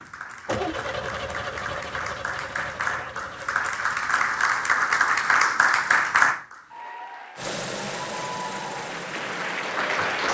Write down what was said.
(no speech)